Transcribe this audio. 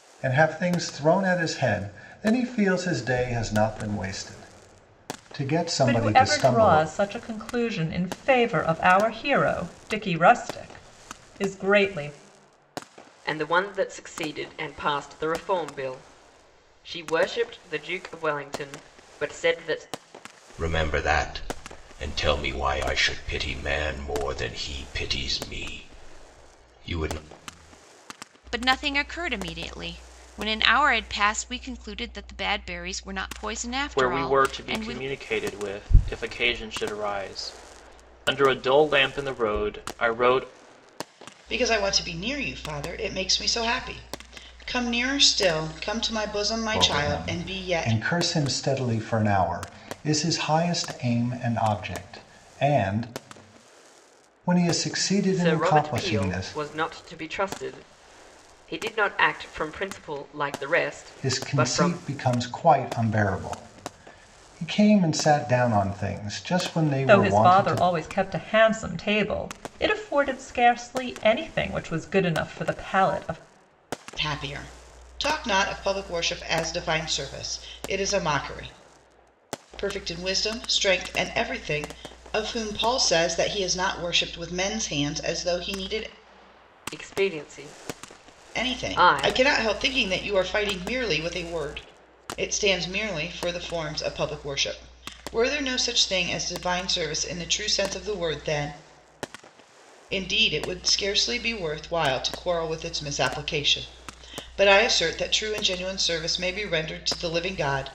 and have things thrown at his head, then he feels his day has not been wasted. To get somebody to stumble... But whoever draws such a conclusion in favor of our hero, Dickie Rustick, is greatly... And the one that succeeded and passed the Reform Bill. She worshipped the Duke of Wellington, but said that... Remember that, and tell me why I should pity man more than he pities me. You would not... But nothing occurred immediately. When an hour had passed, we concluded that the bad berries were not poison after all. Where we were to be communicated with, if occasion should arise. Under a dull lamp in the road, I wrote... Because I want to be near you, Father, it makes me so happy. Come nearer still, come to my bosom, my child, and be yet... And curse him steadily for an hour is his highest aim and object. And, when he has succeeded in accomplishing this... was not to be trusted. He did not act from principle like the rest. His conceit becomes quite unbearable. He came and sat down on things just when they were wanted to... Though his father always kept a handsome table, it afforded scarcely anything which was good enough for the palate of... Happier. Talk not of public worship as divine service. It is a mockery. Perfect in wisdom, strength, and everything, of whom Paul says that he is not worshipped with men's hands as though he needed... expediency. Anything. I cannot help thinking that you are fighting merely with a word. It stands merely for the forms of public worship. Were there no such thing as divine service in the true sense of the word, then, indeed, it would scarcely be worth while to quarrel with its misapplication. But I assert that true and genuine service may be rendered to the living God